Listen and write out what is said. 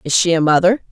Is she a mother?